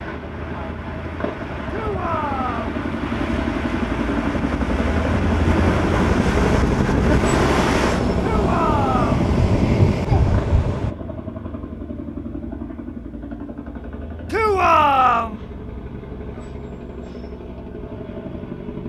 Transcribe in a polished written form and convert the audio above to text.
(no speech)